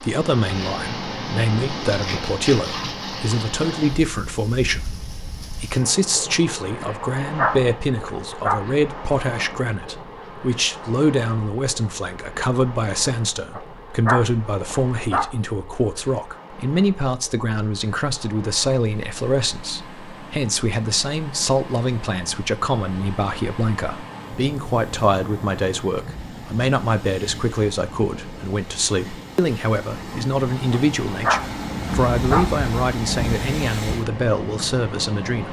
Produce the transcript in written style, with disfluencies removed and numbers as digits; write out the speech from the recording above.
The other main line, namely that of the Portillo, is of a totally different formation. It consists chiefly of grand bare pinnacles of a red potash granite, which low down on the western flank are covered by a sandstone, converted by the former heat into a quartz rock. In many parts the ground was encrusted with a saline efflorescence. Hence we had the same salt-loving plants which are common near Bahia Blanca. Being quite tired with my day's work, I made up my bed as quickly as I could and went to sleep. Feeling, however, is not of an individual nature, for I believe I am right in saying that any animal with a bell will serve as a madrina.